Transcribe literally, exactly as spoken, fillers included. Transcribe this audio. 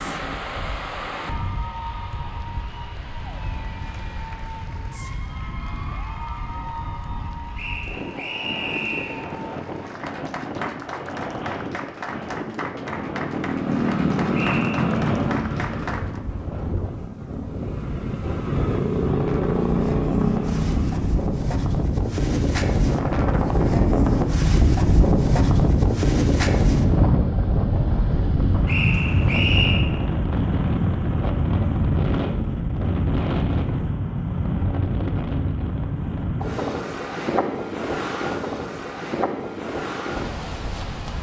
(no speech)